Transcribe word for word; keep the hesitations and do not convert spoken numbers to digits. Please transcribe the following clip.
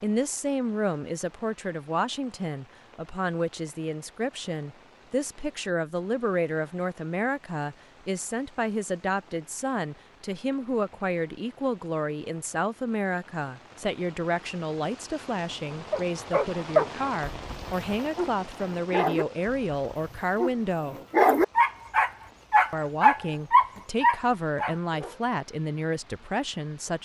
In this same room is a portrait of Washington, upon which is the inscription, "This picture of the liberator of North America is sent by his adopted son to him who acquired equal glory in South America." Set your directional lights to flashing, raise the hood of your car, or hang a cloth from the radio aerial or car window. While walking, take cover and lie flat in the nearest depression, such